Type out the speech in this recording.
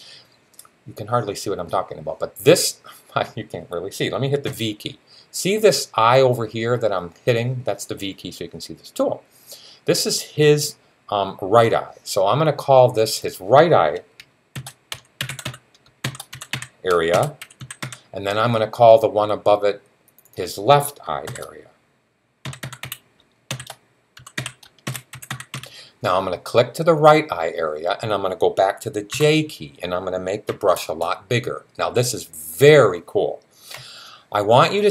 You can hardly see what I'm talking about, but this, you can't really see. Let me hit the V key. See this eye over here that I'm hitting? That's the V key so you can see this tool. This is his right eye. So I'm going to call this his right eye area, and then I'm going to call the one above it his left eye area. Now I'm going to click to the right eye area, and I'm going to go back to the J key, and I'm going to make the brush a lot bigger. Now this is very cool. I want you to